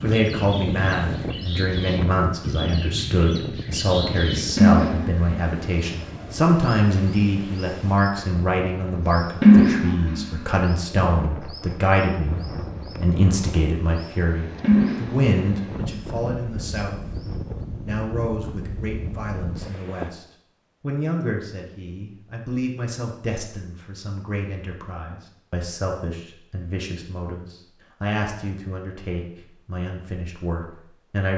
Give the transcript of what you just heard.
They had called me mad, and during many months, as I understood, a solitary cell had been my habitation. Sometimes, indeed, he left marks in writing on the bark of the trees, or cut in stone, that guided me and instigated my fury. The wind, which had fallen in the south, now rose with great violence in the west. "When younger," said he, "I believed myself destined for some great enterprise. By selfish and vicious motives, I asked you to undertake my unfinished work, and I